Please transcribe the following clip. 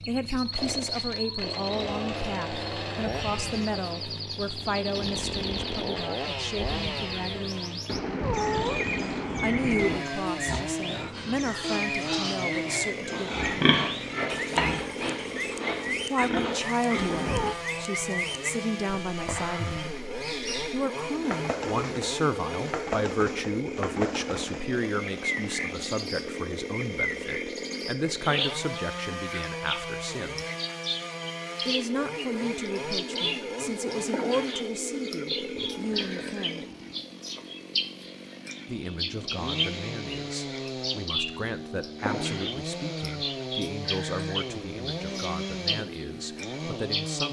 They had found pieces of her apron all along the path and across the meadow where Fido and the strange puppy dog had shaken into Raggedy Ann. "I knew you would be cross," she said. "Men are frantic to know what is certain to get Why, what a child you are," she said, sitting down by my side again. "You are crying." One is servile, by virtue of which a superior makes use of a subject for his own benefit, and this kind of subjection began after sin. "It is not for you to reproach me, since it was in order to receive you and your friend." The image of God than man is. We must grant that, absolutely speaking, the angels are more to the image of God than man is, but that in some